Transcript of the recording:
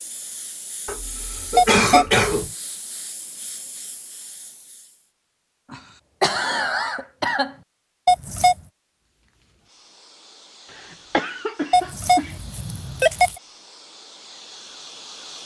(no speech)